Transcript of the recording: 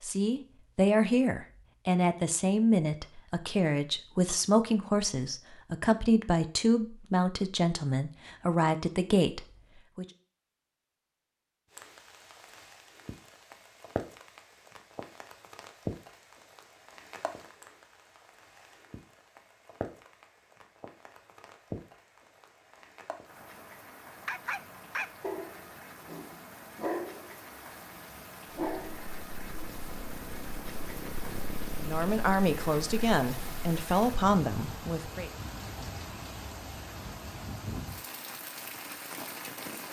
See, they are here." And at the same minute a carriage with smoking horses, accompanied by 2 mounted gentlemen, arrived at the gate, which the Norman army closed again and fell upon them with great